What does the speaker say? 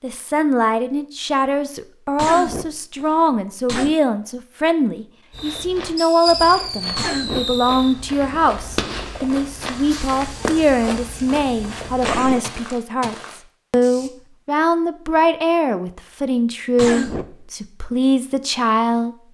The sunlight and its shadows are all so strong and so real and so friendly. You seem to know all about them. They belong to your house, and they sweep off fear and dismay out of honest people's hearts. Flew round the bright air with footing true to please the child